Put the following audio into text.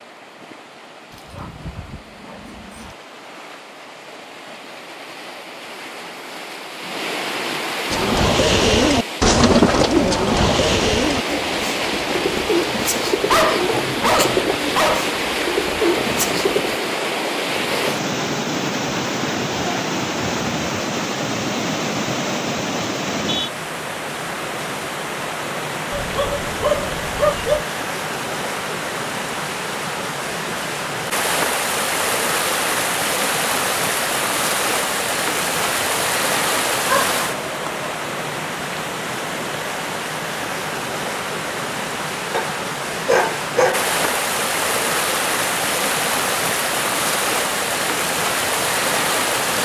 (no speech)